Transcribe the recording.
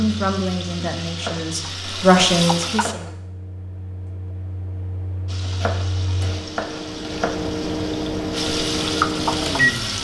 rumblings and detonations, Russians, hissing.